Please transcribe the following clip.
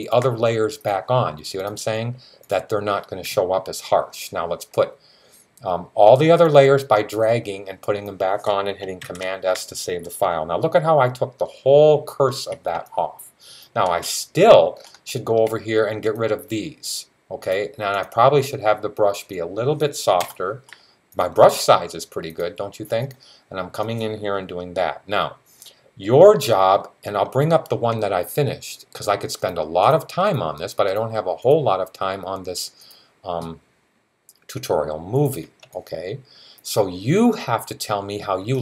the other layers back on. You see what I'm saying? That they're not going to show up as harsh. Now let's put all the other layers by dragging and putting them back on and hitting Command S to save the file. Now look at how I took the whole curse of that off. Now I still should go over here and get rid of these. Okay, now I probably should have the brush be a little bit softer. My brush size is pretty good, don't you think? And I'm coming in here and doing that. Now, your job, and I'll bring up the one that I finished, because I could spend a lot of time on this, but I don't have a whole lot of time on this tutorial movie, okay? So you have to tell me how you